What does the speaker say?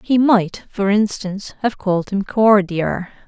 He might, for instance, have called him Cordier,